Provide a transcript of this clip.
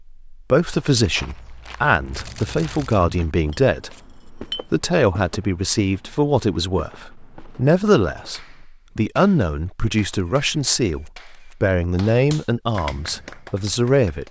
both the physician and the faithful guardian being dead, the tale had to be received for what it was worth. Nevertheless, the unknown produced a Russian seal bearing the name and arms of the Tsarevich